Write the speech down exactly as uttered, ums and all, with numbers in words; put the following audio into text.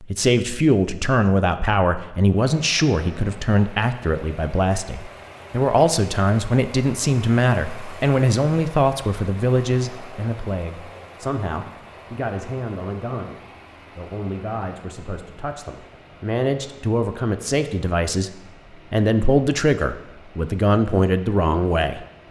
It saved fuel to turn without power, and he wasn't sure he could have turned accurately by blasting. There were also times when it didn't seem to matter, and when his only thoughts were for the villages and the plague. Somehow, he got his hand on a gun, though only guides were supposed to touch them, managed to overcome its safety devices, and then pulled the trigger with the gun pointed the wrong way.